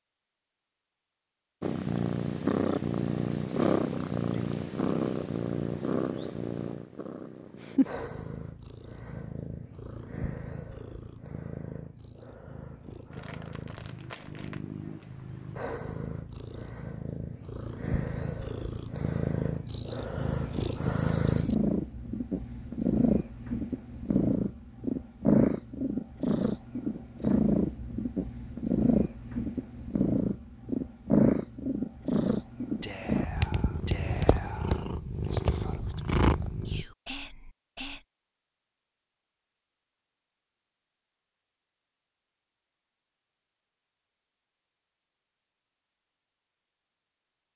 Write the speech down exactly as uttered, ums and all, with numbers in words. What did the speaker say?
(no speech)